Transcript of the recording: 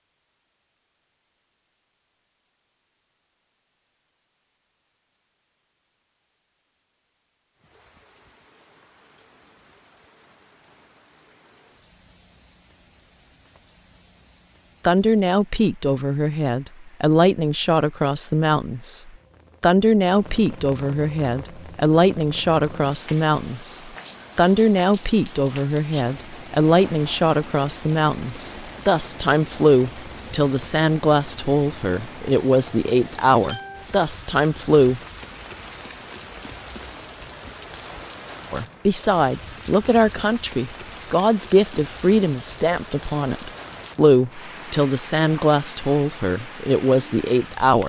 Thunder now peaked over her head, and lightning shot across the mountains. Thunder now peaked over her head, and lightning shot across the mountains. Thunder now peaked over her head, and lightning shot across the mountains. Thus time flew, till the sandglass told her it was the 8th hour. Thus time flew. Besides, look at our country. God's gift of freedom is stamped upon it. Flew, till the sandglass told her it was the 8th hour.